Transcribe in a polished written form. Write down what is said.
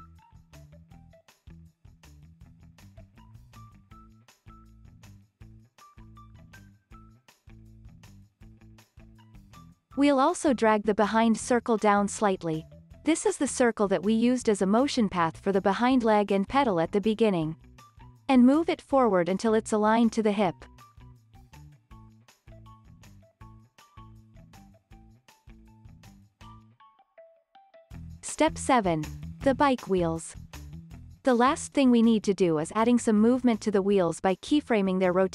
We'll also drag the behind circle down slightly. This is the circle that we used as a motion path for the behind leg and pedal at the beginning. And move it forward until it's aligned to the hip. Step 7. The bike wheels. The last thing we need to do is adding some movement to the wheels by keyframing their rotation.